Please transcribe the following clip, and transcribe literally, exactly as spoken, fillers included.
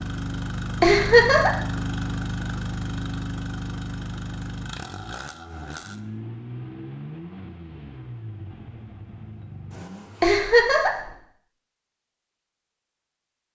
(no speech)